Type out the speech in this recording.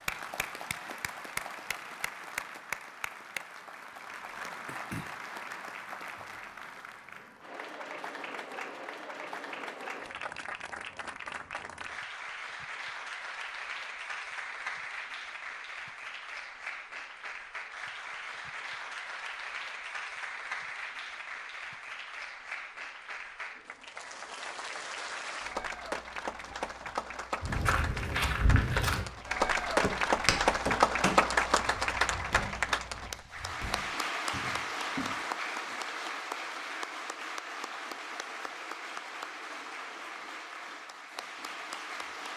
(no speech)